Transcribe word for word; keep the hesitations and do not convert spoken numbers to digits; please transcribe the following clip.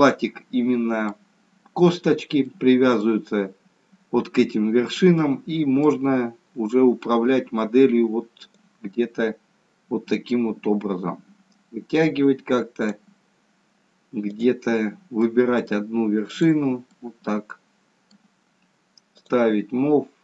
латик именно косточки привязываются вот к этим вершинам, и можно уже управлять моделью вот где-то вот таким вот образом. Вытягивать как-то, где-то выбирать одну вершину, вот так, ставить мов,